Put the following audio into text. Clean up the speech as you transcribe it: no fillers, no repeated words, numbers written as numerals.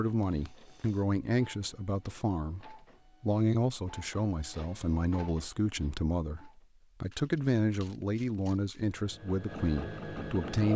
of money and growing anxious about the farm, longing also to show myself and my noble escutcheon to Mother, I took advantage of Lady Lorna's interest with the Queen to obtain